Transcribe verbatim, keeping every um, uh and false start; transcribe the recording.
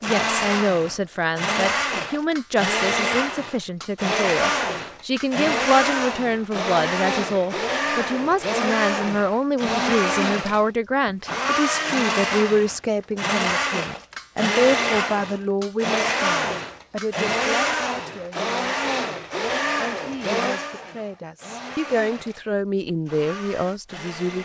Yes, I know, said Franz, that human justice is insufficient to control her. She can give blood in return for blood, that is all. But you must demand from her only what it is in her power to grant. It is true that we were escaping from the king, and therefore by the law we must die. But it was Black Arthur who and he has betrayed us. Are you going to throw me in there? He asked of the Zulu